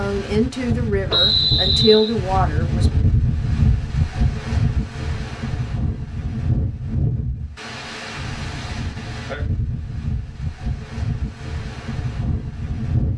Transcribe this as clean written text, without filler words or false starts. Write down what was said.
into the river until the water was